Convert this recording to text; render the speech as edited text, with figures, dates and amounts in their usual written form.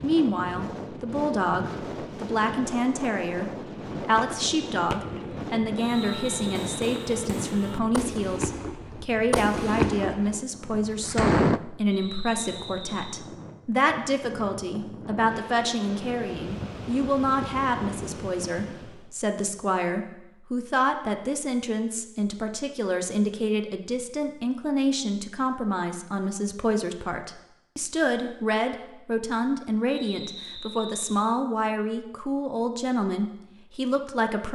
Meanwhile, the bulldog, the black and tan terrier, Alex sheepdog, and the gander hissing at a safe distance from the pony's heels carried out the idea of Mrs. Poyser's solo in an impressive quartet. That difficulty about the fetching and carrying you will not have, Mrs. Poyser, said the squire, who thought that this entrance into particulars indicated a distant inclination to compromise on Mrs. Poyser's part. He stood, red, rotund, and radiant, before the small, wiry, cool old gentleman. He looked like a